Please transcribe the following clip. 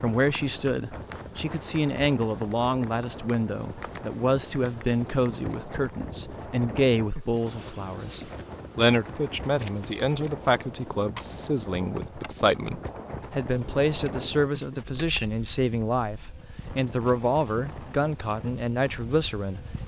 From where she stood, she could see an angle of the long latticed window that was to have been cosy with curtains and gay with bowls of flowers. Leonard Fitch met him as he entered the Faculty Club, sizzling with excitement. Had been placed at the service of the physician in saving life, and the revolver, gun cotton, and nitroglycerin